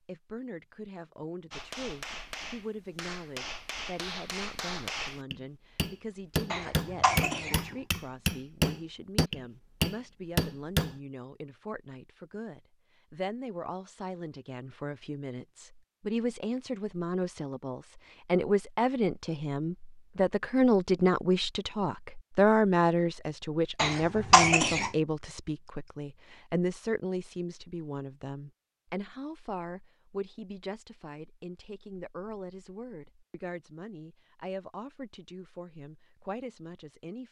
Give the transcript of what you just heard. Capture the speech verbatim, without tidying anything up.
If Bernard could have owned the truth, he would have acknowledged that he had not gone up to London, because he did not yet know how to treat Crosbie when he should meet him. "I must be up in London, you know, in a fortnight for good." Then they were all silent again for a few minutes. But he was answered with monosyllables, and it was evident to him that the Colonel did not wish to talk. There are matters as to which I never find myself able to speak quickly, and this certainly seems to be one of them. And how far would he be justified in taking the Earl at his word? Regards money, I have offered to do for him quite as much as any